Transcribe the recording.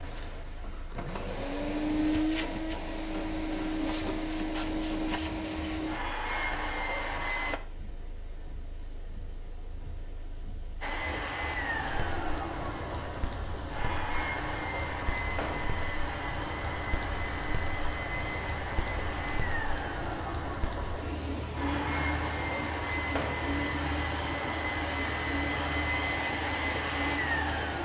(no speech)